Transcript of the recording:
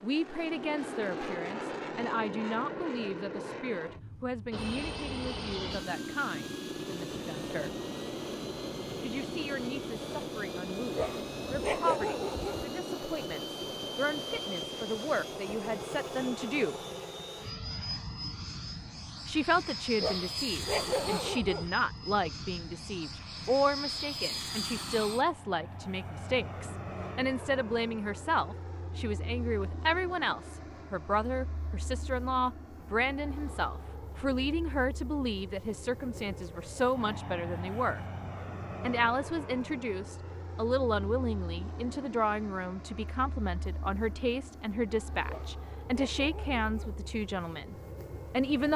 We prayed against their appearance, and I do not believe that the spirit who has been communicating with you is of that kind, said Mr. Dempster. Did you see your niece's suffering unmoved? Their poverty, their disappointments, their unfitness for the work that you had set them to do? She felt that she had been deceived, and she did not like being deceived or mistaken, and she still less liked to make mistakes. And instead of blaming herself, she was angry with everyone else, her brother, her sister-in-law, Brandon himself, for leading her to believe that his circumstances were so much better than they were. And Alice was introduced, a little unwillingly, into the drawing room to be complimented on her taste and her dispatch, and to shake hands with the two gentlemen. And even